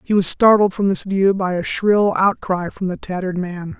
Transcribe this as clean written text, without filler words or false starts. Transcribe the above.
He was startled from this view by a shrill outcry from the tattered man.